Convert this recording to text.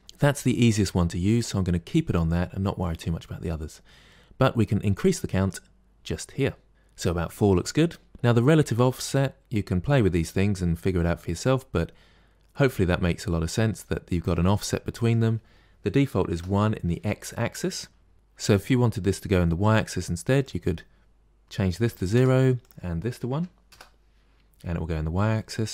That's the easiest one to use, so I'm going to keep it on that and not worry too much about the others. But we can increase the count just here. So about 4 looks good. Now the relative offset, you can play with these things and figure it out for yourself, but hopefully that makes a lot of sense that you've got an offset between them. The default is 1 in the x-axis. So if you wanted this to go in the y-axis instead, you could change this to 0 and this to 1, and it will go in the y-axis.